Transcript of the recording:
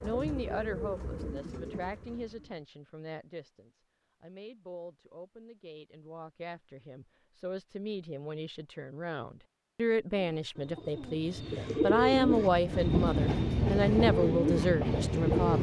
Knowing the utter hopelessness of attracting his attention from that distance, I made bold to open the gate and walk after him, so as to meet him when he should turn round. Consider it banishment, if they please, but I am a wife and mother, and I never will desert Mr. Micawber.